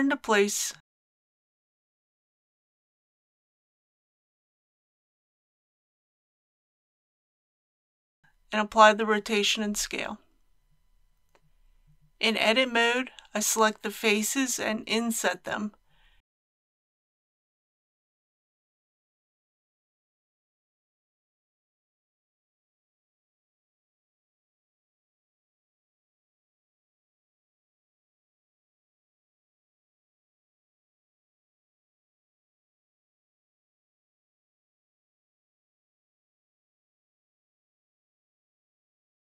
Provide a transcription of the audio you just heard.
into place. And apply the rotation and scale. In edit mode, I select the faces and inset them.